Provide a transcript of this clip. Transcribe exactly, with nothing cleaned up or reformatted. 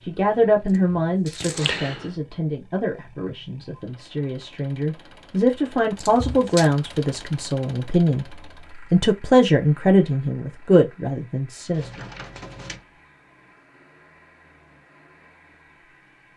She gathered up in her mind the circumstances attending other apparitions of the mysterious stranger, as if to find plausible grounds for this consoling opinion, and took pleasure in crediting him with good rather than sinister.